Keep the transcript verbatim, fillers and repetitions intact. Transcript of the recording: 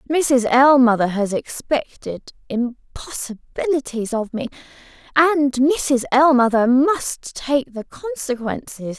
Missus Ellmother has expected impossibilities of me, and Missus Ellmother must take the consequences.